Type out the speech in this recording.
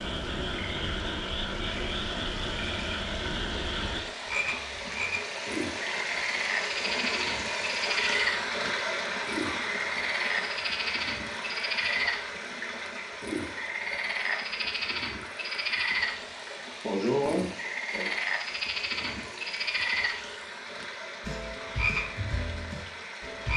Bonjour.